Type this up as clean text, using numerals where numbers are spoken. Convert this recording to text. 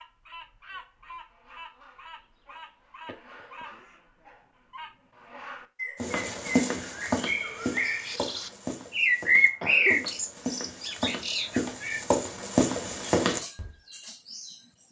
(no speech)